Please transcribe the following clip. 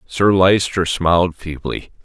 Sir Leicester smiled feebly.